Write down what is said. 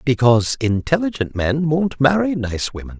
Because intelligent men won't marry nice women.